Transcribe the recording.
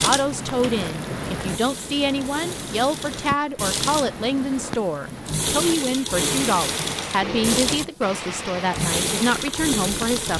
Auto's towed in. If you don't see anyone, yell for Tad or call at Langdon's store. Tow you in for $2. Tad, being busy at the grocery store that night, did not return home for his supper.